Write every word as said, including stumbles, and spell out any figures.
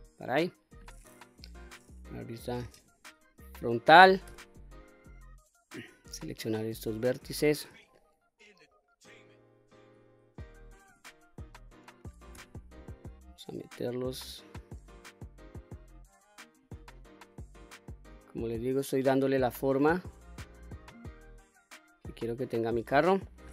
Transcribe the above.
Caray. Vista frontal. Seleccionar estos vértices. Vamos a meterlos. Como les digo, estoy dándole la forma que quiero que tenga mi carro.